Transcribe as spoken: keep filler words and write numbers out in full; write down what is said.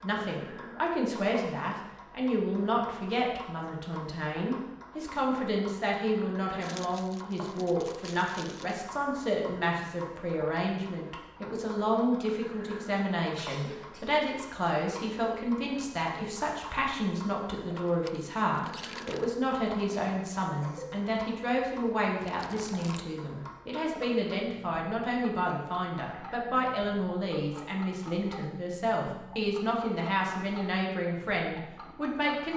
Nothing. I can swear to that, and you will not forget, Mother Tontaine. His confidence that he will not have long his walk for nothing rests on certain matters of prearrangement. It was a long, difficult examination, but at its close he felt convinced that if such passions knocked at the door of his heart, it was not at his own summons, and that he drove them away without listening to them. It has been identified not only by the finder, but by Eleanor Lees and Miss Linton herself. He is not in the house of any neighbouring friend, would make